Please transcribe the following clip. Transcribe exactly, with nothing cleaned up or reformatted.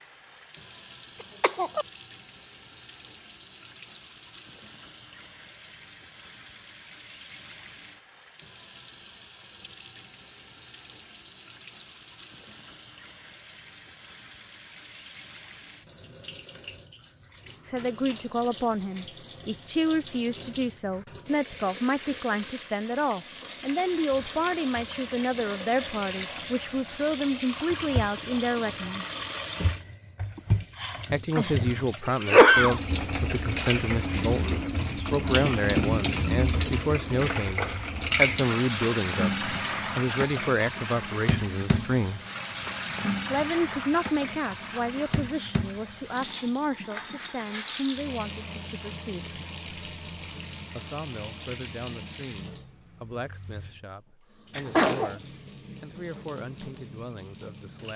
had agreed to call upon him. If she refused to do so, Snetkov might decline to stand at all, and then the old party might choose another of their party, which would throw them completely out in their reckoning. Acting with his usual promptness, Philip, with the consent of Mister Bolton, broke round there at once, and, before snow came, had some rude buildings up, and was ready for active operations in the spring. Levin could not make out why the opposition was to ask the marshal to stand whom they wanted to supersede. A sawmill further down the stream, a blacksmith shop, and a store, and three or four unpainted dwellings of the